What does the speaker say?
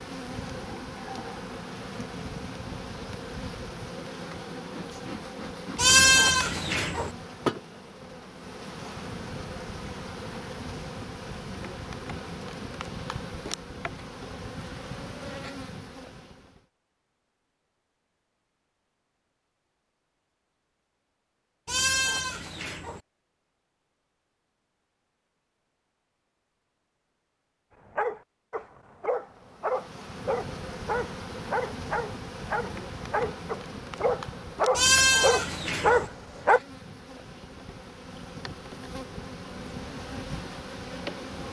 (no speech)